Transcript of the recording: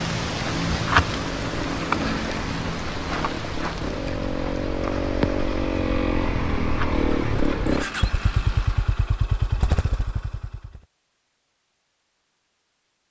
(no speech)